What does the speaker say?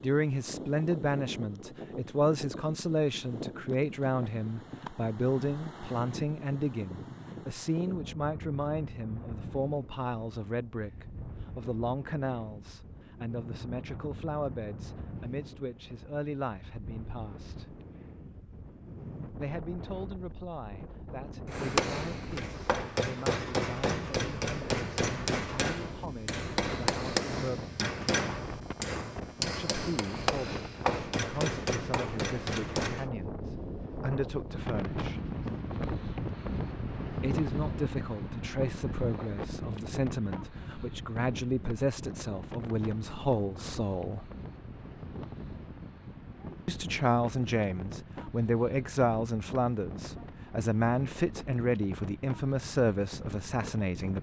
During his splendid banishment it was his consolation to create round him, by building, planting, and digging, a scene which might remind him of the formal piles of red brick, of the long canals, and of the symmetrical flower beds amidst which his early life had been passed. They had been told in reply that, if they desired peace, they must resign their independence and pay homage to the House of Bourbon. Such a plea Talbot, in concert with some of his dissolute companions, undertook to furnish. It is not difficult to trace the progress of the sentiment which gradually possessed itself of William's whole soul. To Charles and James, when they were exiles in Flanders, as a man fit and ready for the infamous service of assassinating the